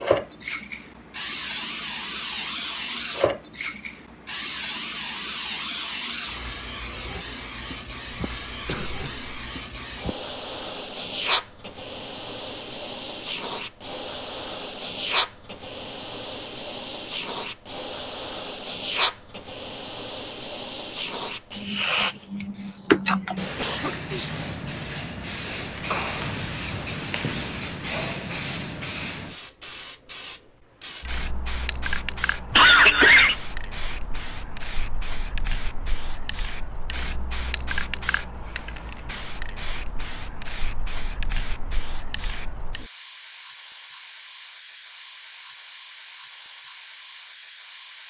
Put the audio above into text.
(no speech)